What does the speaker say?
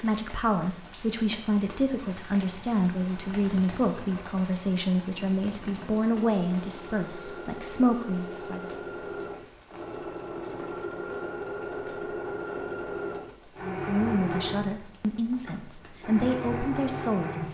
magic power, which we should find it difficult to understand were we to read in a book these conversations which are made to be borne away and dispersed like smoke wreaths by the gloom with a shudder and incense, and they opened their souls and